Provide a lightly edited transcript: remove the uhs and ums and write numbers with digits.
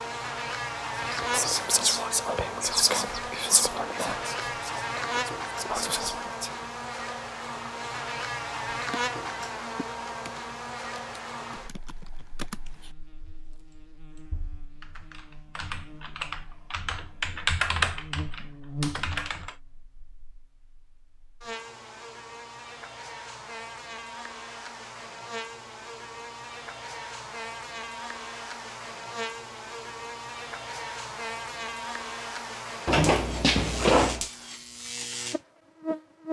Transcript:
(no speech)